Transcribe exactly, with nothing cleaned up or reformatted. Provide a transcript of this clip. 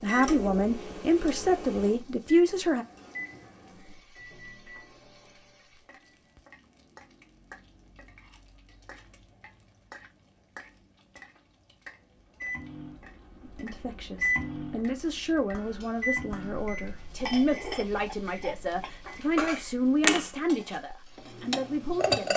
The happy woman imperceptibly diffuses her... infectious, and Missus Sherwin was one of this latter order. "'Tis most delighted, my dear sir, to find how soon we understand each other, and that we pull together